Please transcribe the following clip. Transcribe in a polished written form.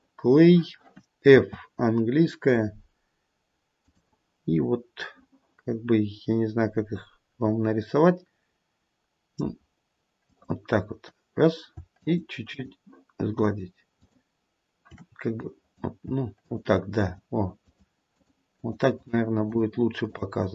play, F английская. И вот, как бы, я не знаю, как их вам нарисовать. Ну, вот так вот. Раз. И чуть-чуть сгладить. Как бы, ну, вот так, да. О. Вот так, наверное, будет лучше показывать.